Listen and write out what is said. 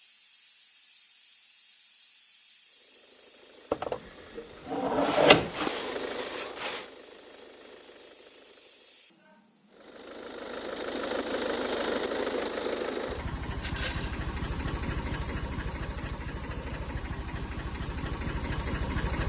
(no speech)